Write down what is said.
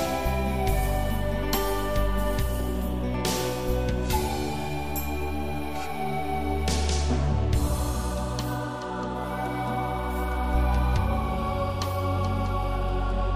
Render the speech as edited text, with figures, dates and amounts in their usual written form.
(no speech)